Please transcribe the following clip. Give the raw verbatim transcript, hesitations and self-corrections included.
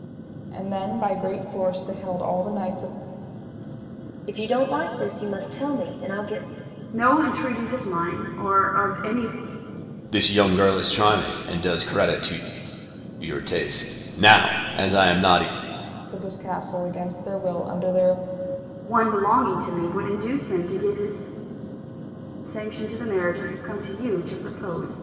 And then by great force they held all the knights of... If you don't like this, you must tell me, and I'll get... No entreaties of mine, or of any... This young girl is charming, and does credit to your taste. Now, as I am not... of this castle against their will, under their... One belonging to me would induce him to give his sanction to the marriage and come to you to propose.